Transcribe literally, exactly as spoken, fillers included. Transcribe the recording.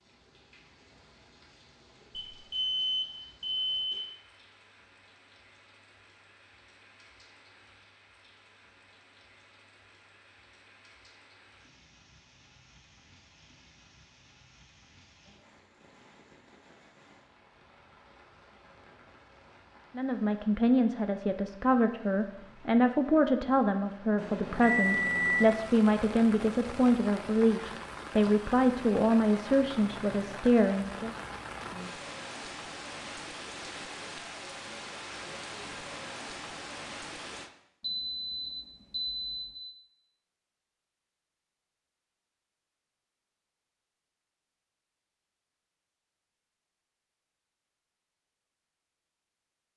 None of my companions had as yet discovered her, and I forbore to tell them of her for the present, lest we might again be disappointed of relief. They replied to all my assertions with a stare and gesture.